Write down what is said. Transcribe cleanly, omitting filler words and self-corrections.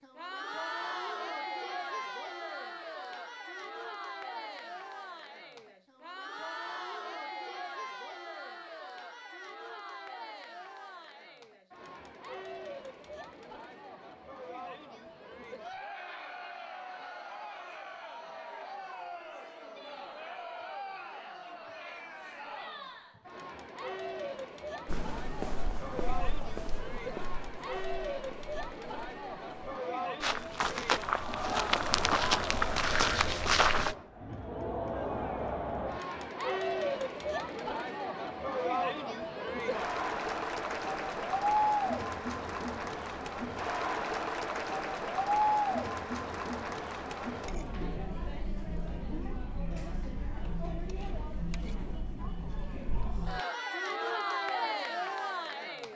(no speech)